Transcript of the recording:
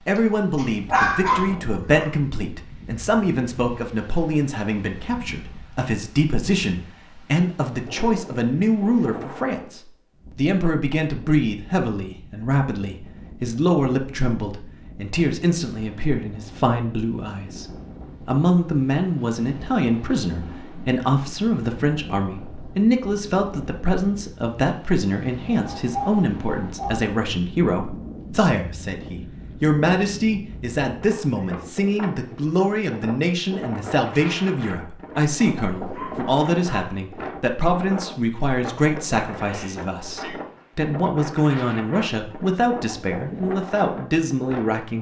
Everyone believed the victory to have been complete, and some even spoke of Napoleon's having been captured, of his deposition, and of the choice of a new ruler for France. The emperor began to breathe heavily and rapidly. His lower lip trembled, and tears instantly appeared in his fine blue eyes. Among the men was an Italian prisoner, an officer of the French army, and Nicholas felt that the presence of that prisoner enhanced his own importance as a Russian hero. "Sire," said he, "Your Majesty is at this moment singing the glory of the nation and the salvation of Europe. I see, Colonel, from all that is happening, that Providence requires great sacrifices of us." Then what was going on in Russia without despair and without dismally racking